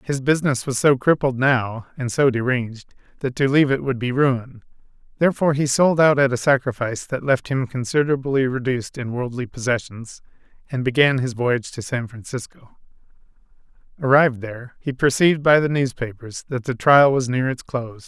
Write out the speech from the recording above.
His business was so crippled now, and so deranged, that to leave it would be ruin. Therefore he sold out at a sacrifice that left him considerably reduced in worldly possessions, and began his voyage to San Francisco. Arrived there, he perceived by the newspapers that the trial was near its close,